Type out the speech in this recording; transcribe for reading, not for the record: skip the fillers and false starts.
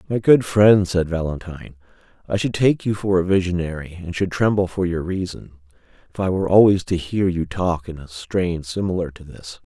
"My good friend," said Valentine, "I should take you for a visionary, and should tremble for your reason, if I were always to hear you talk in a strain similar to this.